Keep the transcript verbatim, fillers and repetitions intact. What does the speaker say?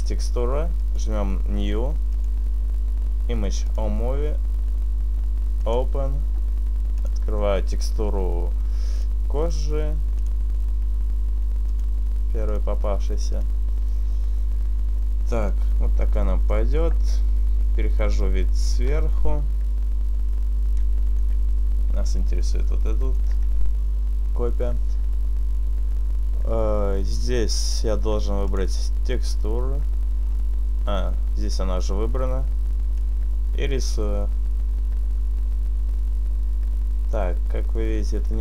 текстура, жмем New, Image on Movie, Open, открываю текстуру кожи, первый попавшийся. Так, вот так она пойдет. Перехожу в вид сверху. Нас интересует вот эта вот копия. Э, здесь я должен выбрать текстуру. А, здесь она уже выбрана. И рисую. Так, как вы видите, это не